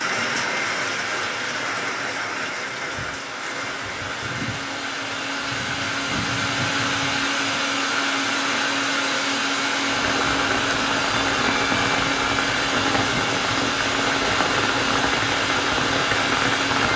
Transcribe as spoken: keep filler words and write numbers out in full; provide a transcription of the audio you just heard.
(no speech)